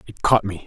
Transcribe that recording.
It caught me.